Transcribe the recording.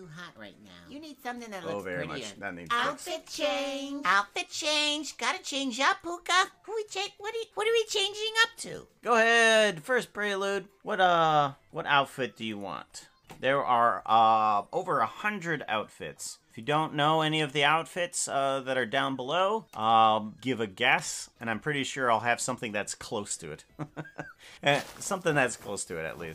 hot right now. You need something that looks prettier. Much. That needs outfit change. Outfit change. Gotta change up, Puka. What are we changing up to? Go ahead. First prelude. What outfit do you want? There are over 100 outfits. If you don't know any of the outfits that are down below, I'll give a guess, and I'm pretty sure I'll have something that's close to it. Something that's close to it, at least.